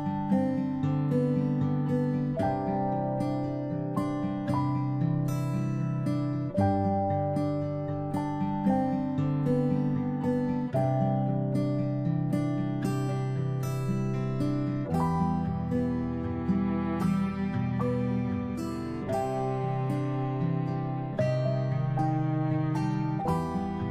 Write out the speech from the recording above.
(no speech)